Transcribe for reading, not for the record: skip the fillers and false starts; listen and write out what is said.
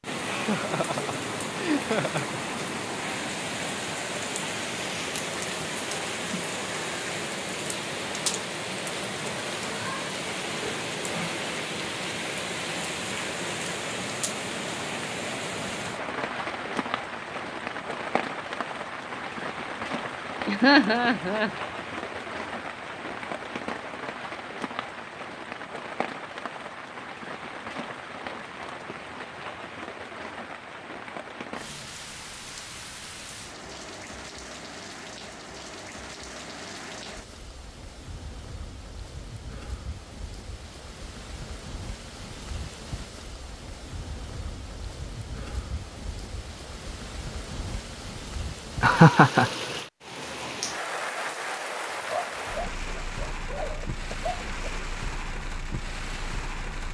(no speech)